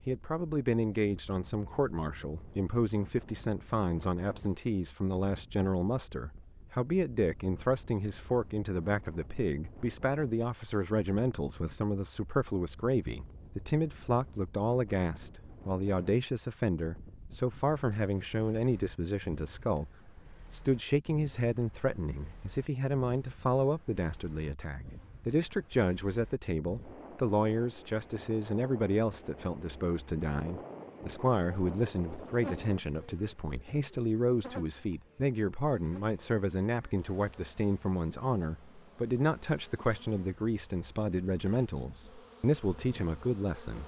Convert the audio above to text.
He had probably been engaged on some court-martial, imposing 50-cent fines on absentees from the last general muster. Howbeit Dick, in thrusting his fork into the back of the pig, bespattered the officers' regimentals with some of the superfluous gravy. The timid flock looked all aghast, while the audacious offender, so far from having shown any disposition to skulk, stood shaking his head and threatening, as if he had a mind to follow up the dastardly attack. The district judge was at the table, the lawyers, justices, and everybody else that felt disposed to dine. The squire, who had listened with great attention up to this point, hastily rose to his feet. "Beg your pardon" might serve as a napkin to wipe the stain from one's honor, but did not touch the question of the greased and spotted regimentals, and this will teach him a good lesson.